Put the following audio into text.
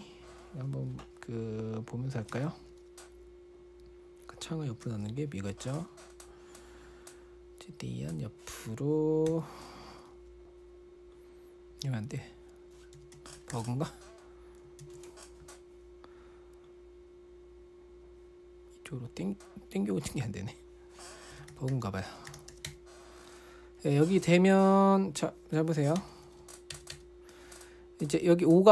한번 보면서 할까요? 창을 옆으로 넣는 게 미겠죠? 최대한 옆으로 이러면 안 돼. 버그인가? 이쪽으로 땡겨고 튕겨 안 되네. 버그인가 봐요. 네, 여기 되면 자 보세요. 이제 여기 5가